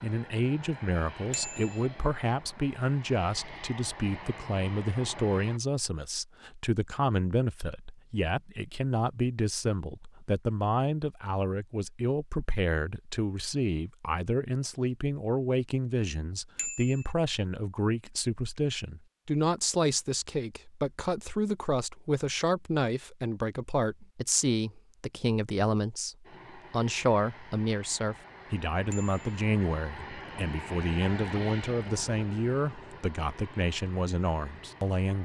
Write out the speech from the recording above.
In an age of miracles, it would perhaps be unjust to dispute the claim of the historian Zosimus to the common benefit, yet it cannot be dissembled that the mind of Alaric was ill prepared to receive, either in sleeping or waking visions, the impression of Greek superstition. Do not slice this cake, but cut through the crust with a sharp knife and break apart. At sea, the king of the elements. On shore, a mere serf. He died in the month of January, and before the end of the winter of the same year, the Gothic nation was in arms.